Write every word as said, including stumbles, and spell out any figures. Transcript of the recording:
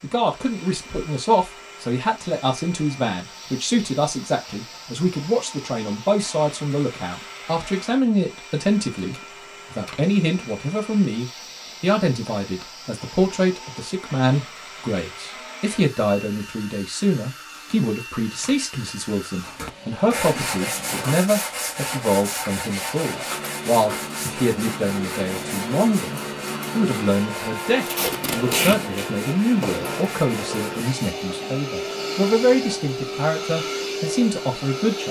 The guard couldn't risk putting us off, so he had to let us into his van, which suited us exactly, as we could watch the train on both sides from the lookout. After examining it attentively, without any hint whatever from me, he identified it as the portrait of the sick man, Graves. If he had died only three days sooner, he would have predeceased Missus Wilson, and her property would never have evolved from him at all, while if he had lived only a day or two longer, he would have learned of her death, and would certainly have made a new will or codicil in his nephew's favour. For a very distinctive character, they seemed to offer a good chance